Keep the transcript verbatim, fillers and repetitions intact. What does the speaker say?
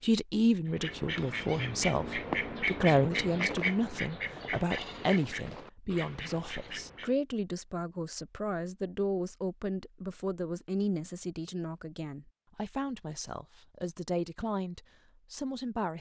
He had even ridiculed Lord Four himself, declaring that he understood nothing about anything beyond his office. Greatly to Spargo's surprise, the door was opened before there was any necessity to knock again. I found myself, as the day declined, somewhat embarrassed